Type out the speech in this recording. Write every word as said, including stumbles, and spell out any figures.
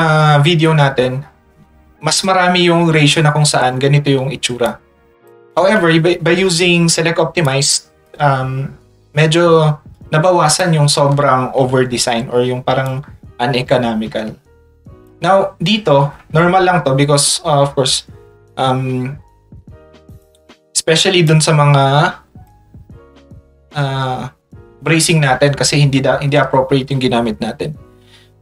uh, video natin, mas marami yung ratio na kung saan ganito yung itsura. However, by, by using Select Optimized, um, medyo nabawasan yung sobrang over-design or yung parang uneconomical. Now, dito, normal lang to because, uh, of course, um, especially dun sa mga uh, bracing natin kasi hindi, da, hindi appropriate yung ginamit natin.